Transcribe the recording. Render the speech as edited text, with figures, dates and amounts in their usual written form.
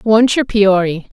One Priori.